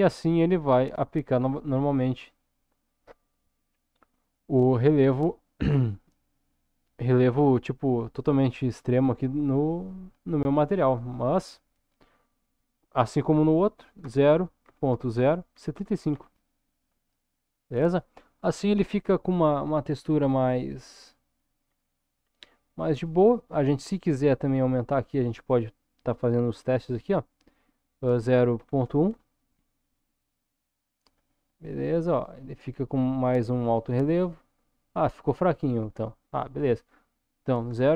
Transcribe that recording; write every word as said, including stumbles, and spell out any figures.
E assim ele vai aplicar no, normalmente o relevo, relevo tipo totalmente extremo aqui no, no meu material. Mas, assim como no outro, zero ponto zero setenta e cinco. Beleza? Assim ele fica com uma, uma textura mais, mais de boa. A gente, se quiser também aumentar aqui, a gente pode estar tá fazendo os testes aqui, ó. zero ponto um. Beleza, ó. Ele fica com mais um alto relevo. Ah, ficou fraquinho, então. Ah, beleza. Então, zero